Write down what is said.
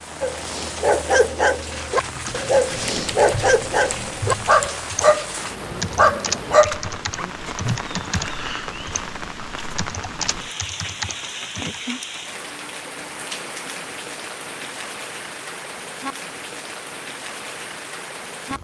(no speech)